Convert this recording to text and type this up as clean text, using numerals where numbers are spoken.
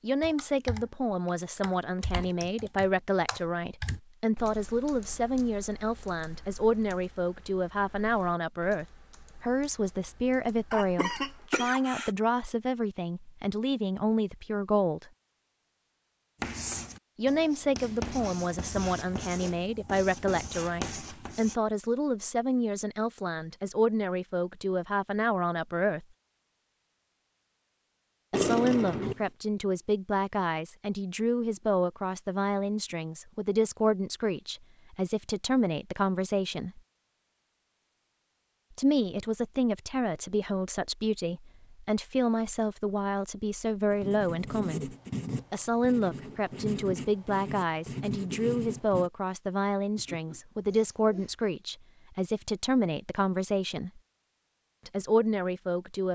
Your namesake of the poem was a somewhat uncanny maid, if I recollect aright, and thought as little of 7 years in Elfland as ordinary folk do of half an hour on Upper Earth. Hers was the spirit of Ithuriel, trying out the dross of everything, and leaving only the pure gold. Your namesake of the poem was a somewhat uncanny maid, if I recollect aright, and thought as little of 7 years in Elfland as ordinary folk do of half an hour on Upper Earth. A sullen look crept into his big black eyes, and he drew his bow across the violin strings with a discordant screech, as if to terminate the conversation. To me it was a thing of terror to behold such beauty, and feel myself the while to be so very low and common. A sullen look crept into his big black eyes, and he drew his bow across the violin strings with a discordant screech, as if to terminate the conversation. As ordinary folk do